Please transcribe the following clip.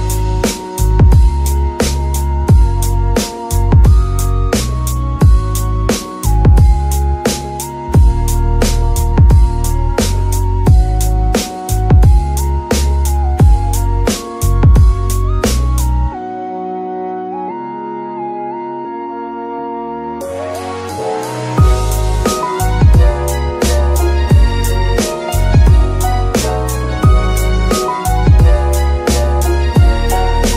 (no speech)